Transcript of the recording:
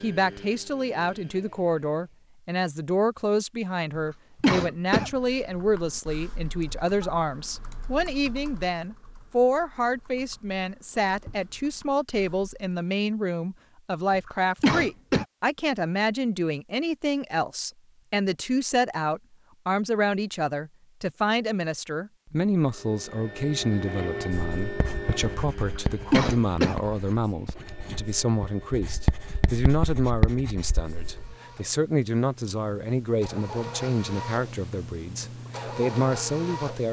He backed hastily out into the corridor, and as the door closed behind her, they went naturally and wordlessly into each other's arms. One evening, then, 4 hard-faced men sat at 2 small tables in the main room of Lifecraft 3. I can't imagine doing anything else. And the 2 set out, arms around each other, to find a minister. Many muscles are occasionally developed in man, which are proper to the quadrumana or other mammals, to be somewhat increased. They do not admire a medium standard. They certainly do not desire any great and abrupt change in the character of their breeds. They admire solely what they are